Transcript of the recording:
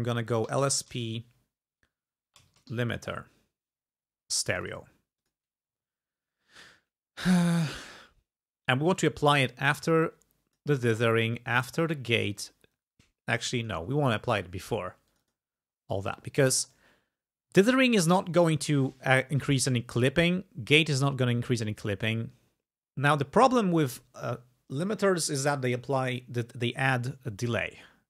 I'm gonna go LSP limiter stereo. And we want to apply it after the dithering, after the gate. Actually, no, we want to apply it before all that, because dithering is not going to increase any clipping. Gate is not going to increase any clipping. Now, the problem with limiters is that they add a delay.